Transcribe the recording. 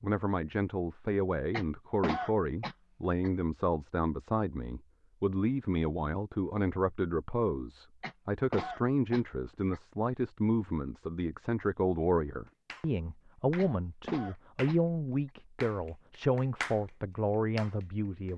whenever my gentle Fayaway and Cory, laying themselves down beside me, would leave me a while to uninterrupted repose, I took a strange interest in the slightest movements of the eccentric old warrior. Being a woman, too, a young, weak girl, showing forth the glory and the beauty of